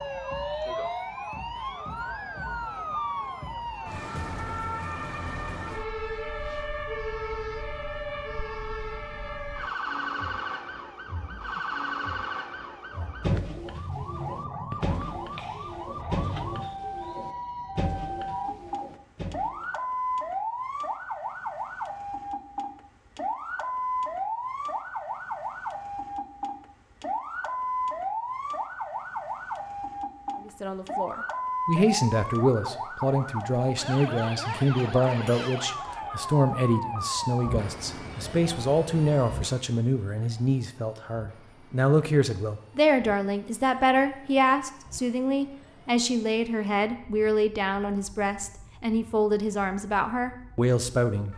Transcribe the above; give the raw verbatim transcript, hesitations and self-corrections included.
On the floor. We hastened after Willis, plodding through dry, snowy grass, and came to a barn about which the storm eddied in snowy gusts. The space was all too narrow for such a maneuver, and his knees felt hard. "Now look here," said Will. "There, darling. Is that better?" he asked, soothingly, as she laid her head wearily down on his breast, and he folded his arms about her. Whale spouting,